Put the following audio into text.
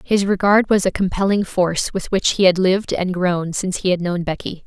His regard was a compelling force with which he had lived and grown since he had known Becky.